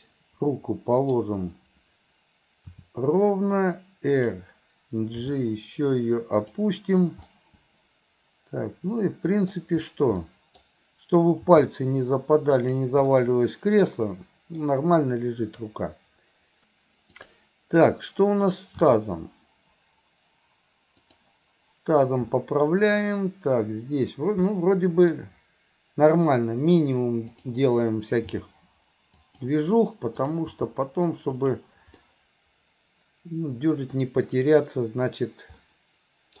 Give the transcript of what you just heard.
Руку положим ровно. R, G, еще ее опустим. Так, ну и в принципе что? Чтобы пальцы не западали, не заваливалось кресло, нормально лежит рука. Так, что у нас с тазом? С тазом поправляем. Так, здесь, ну, вроде бы нормально. Минимум делаем всяких движух, потому что потом, чтобы дюжить не потеряться, значит,